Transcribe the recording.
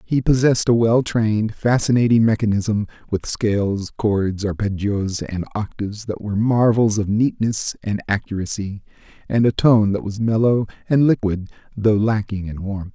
He possessed a well-trained, fascinating mechanism with scales, chords, arpeggios, and octaves that were marvels of neatness and accuracy, and a tone that was mellow and liquid, though lacking in warmth.